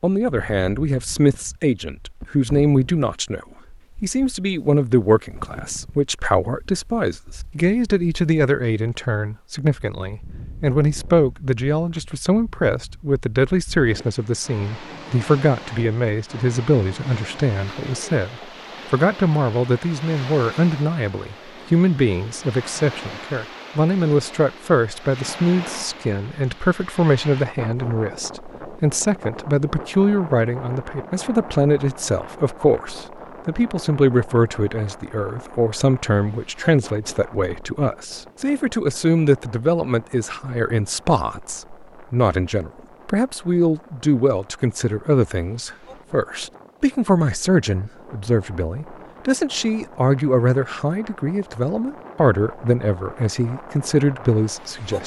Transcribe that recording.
On the other hand, we have Smith's agent, whose name we do not know. He seems to be one of the working class, which Powhart despises. He gazed at each of the other 8 in turn, significantly, and when he spoke, the geologist was so impressed with the deadly seriousness of the scene that he forgot to be amazed at his ability to understand what was said, forgot to marvel that these men were, undeniably, human beings of exceptional character. Von Neumann was struck first by the smooth skin and perfect formation of the hand and wrist, and second by the peculiar writing on the paper. As for the planet itself, of course, the people simply refer to it as the Earth, or some term which translates that way to us. Safer to assume that the development is higher in spots, not in general. Perhaps we'll do well to consider other things first. Speaking for my surgeon, observed Billy, doesn't she argue a rather high degree of development? Harder than ever as he considered Billy's suggestion.